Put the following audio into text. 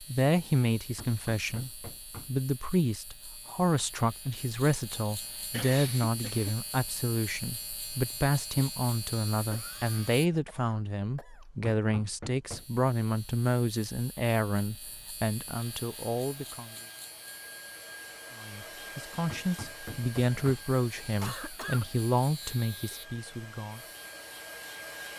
There he made his confession, but the priest, horror-struck at his recital, dared not give him absolution, but passed him on to another. And they that found him, gathering sticks, brought him unto Moses and Aaron, and unto all the congregation. His conscience began to reproach him, and he longed to make his peace with God.